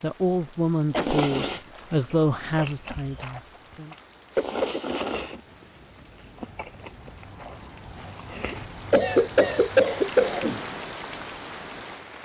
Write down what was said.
The old woman paused, as though hesitating.